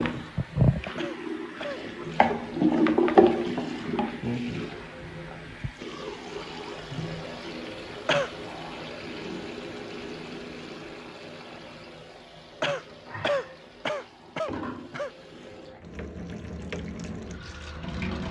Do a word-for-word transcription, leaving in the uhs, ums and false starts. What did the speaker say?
(no speech)